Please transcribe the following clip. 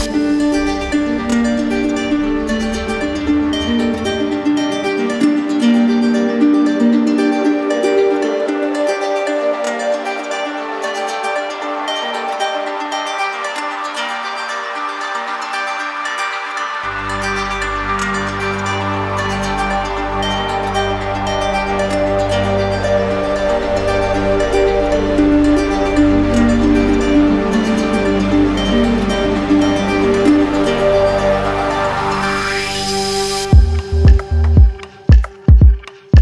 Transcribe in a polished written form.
(no speech)